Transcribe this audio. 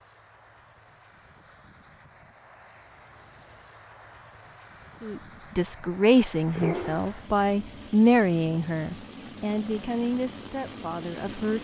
disgracing himself by marrying her and becoming the stepfather of her